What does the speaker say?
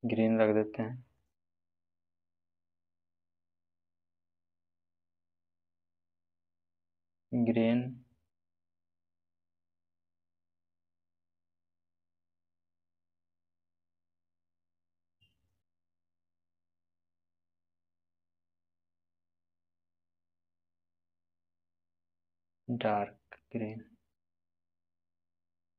Green रख देते हैं। Green, dark green.